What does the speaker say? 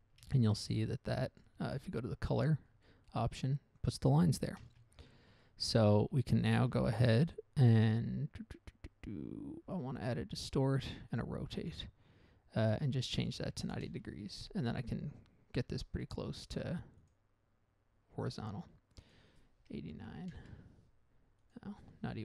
And you'll see that if you go to the color option, puts the lines there. So we can now go ahead and I want to add a distort and a rotate and just change that to 90 degrees. And then I can get this pretty close to horizontal. 89. No, not even.